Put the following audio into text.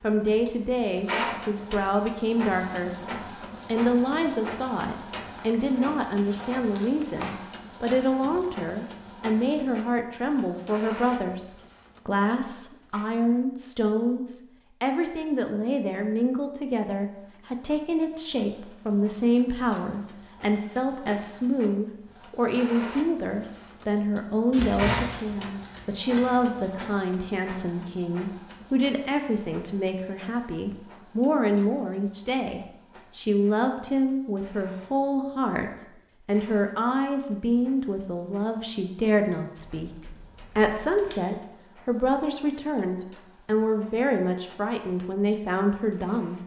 From day to day his brow became darker, and Eliza saw it and did not understand the reason, but it alarmed her and made her heart tremble for her brothers. Glass, iron, stones, everything that lay there mingled together, had taken its shape from the same power, and felt as smooth, or even smoother, than her own delicate hand. But she loved the kind, handsome king, who did everything to make her happy, more and more each day. She loved him with her whole heart, and her eyes beamed with a love she dared not speak. At sunset her brothers returned, and were very much frightened when they found her dumb.